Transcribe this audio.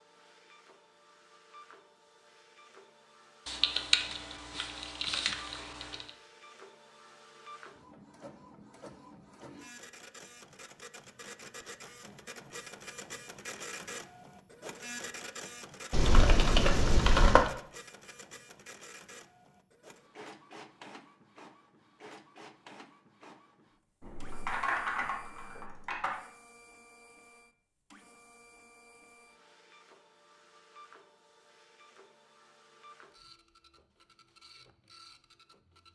(no speech)